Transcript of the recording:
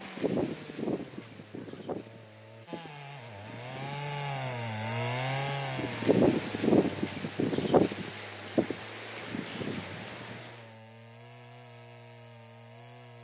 (no speech)